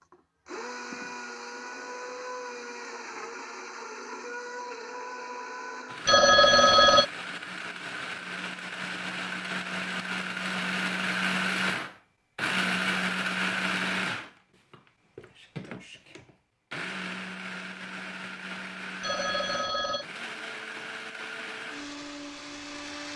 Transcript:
(no speech)